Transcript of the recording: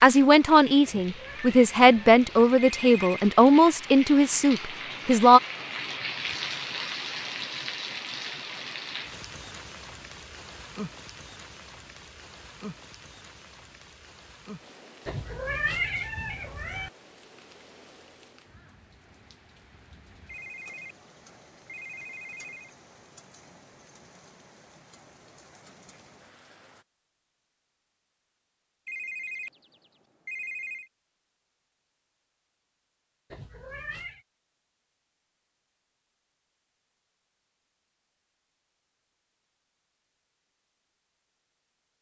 As he went on eating, with his head bent over the table and almost into his soup, his long